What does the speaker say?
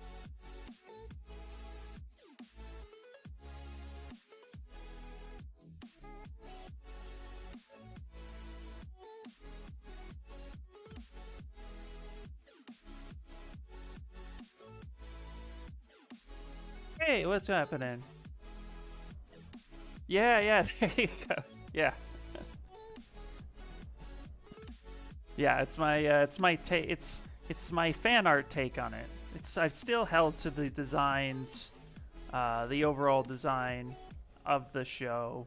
Hey, what's happening? Yeah, there you go. Yeah. Yeah, it's my fan art take on it. I've still held to the designs, the overall design of the show.